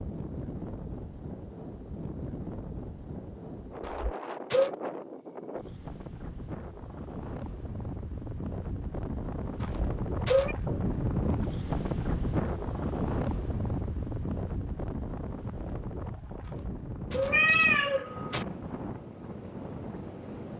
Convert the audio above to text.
(no speech)